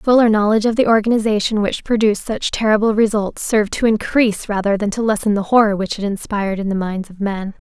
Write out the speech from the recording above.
Fuller knowledge of the organization which produced such terrible results served to increase rather than to lessen the horror which it inspired in the minds of men.